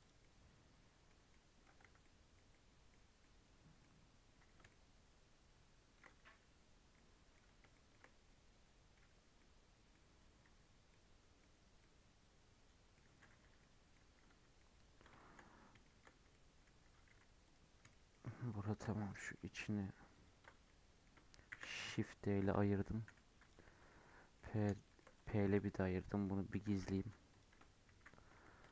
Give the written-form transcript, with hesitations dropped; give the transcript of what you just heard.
Burada tamam, şu içini Shift ile ayırdım. P ile bir de ayırdım. Bunu bir gizleyeyim.